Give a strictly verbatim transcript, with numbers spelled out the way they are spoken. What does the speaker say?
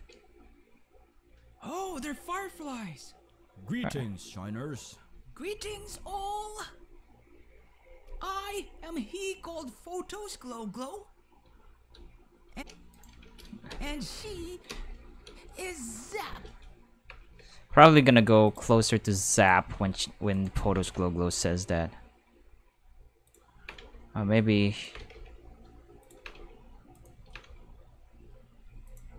Oh, they're fireflies. Greetings, shiners. Greetings, all. I am he called Photos Glow Glow. And, and she is Zap. Probably gonna go closer to Zap when she, when Photos Glow Glow says that. Or maybe.